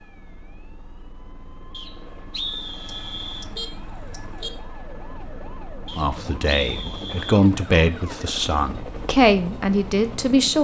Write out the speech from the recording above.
Half the day had gone to bed with the sun. Came, and he did, to be sure.